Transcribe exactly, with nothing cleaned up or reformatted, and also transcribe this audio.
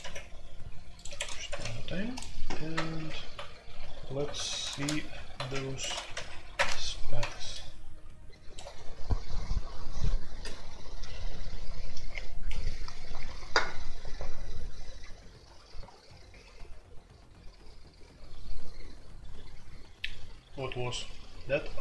Down, and let's see those specs. What was that?